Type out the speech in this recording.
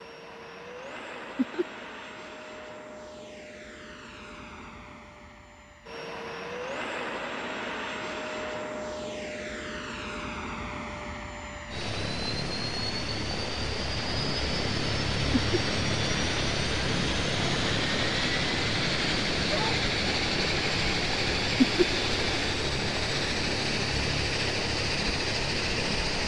(no speech)